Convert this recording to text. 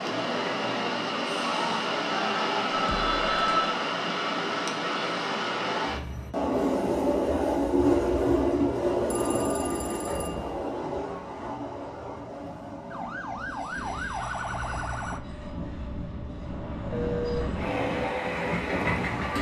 (no speech)